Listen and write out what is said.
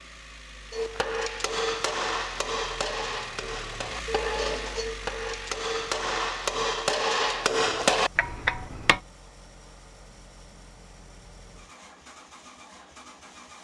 (no speech)